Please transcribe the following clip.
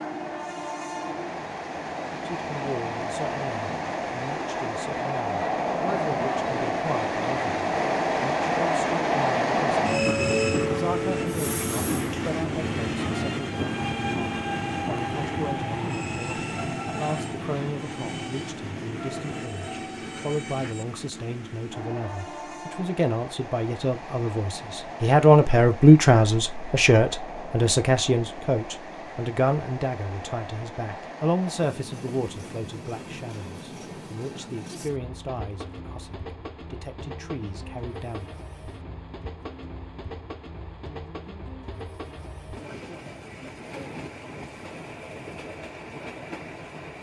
in a certain area, and matched in a certain area, either of which can be acquired by everyone. Natural straight line because Zaka and Wiltshire spread out their coats in several parts of the park, while the practical edge of the at last the crowing of a cock reached him from the distant village, followed by the long-sustained note of another, which was again answered by yet other voices. He had on a pair of blue trousers, a shirt, and a Circassian's coat, and a gun and dagger were tied to his back. Along the surface of the water floated black shadows, in which the experienced eyes of the Cossack detected trees carried down.